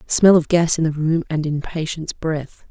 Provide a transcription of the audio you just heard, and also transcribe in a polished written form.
Smell of gas in the room and in patient's breath.